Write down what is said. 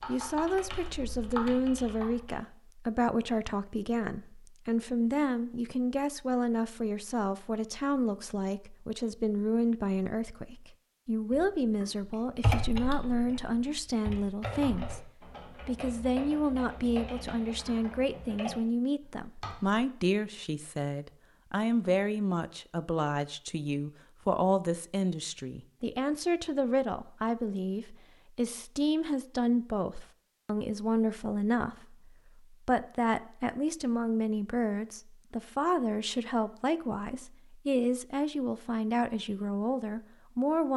You saw those pictures of the ruins of Arica, about which our talk began, and from them you can guess well enough for yourself what a town looks like which has been ruined by an earthquake. You will be miserable if you do not learn to understand little things, because then you will not be able to understand great things when you meet them. My dear, she said, I am very much obliged to you for all this industry. The answer to the riddle, I believe, is steam has done both. Is wonderful enough, but that, at least among many birds, the father should help likewise is, as you will find out as you grow older, more